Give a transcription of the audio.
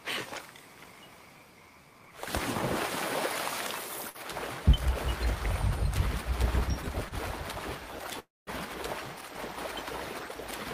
(no speech)